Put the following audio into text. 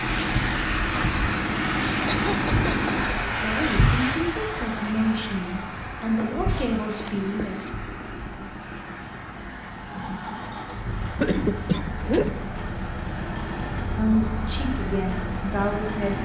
Wait, in simple settlement machine, and the load cable speed. Lungs cheek again, bows head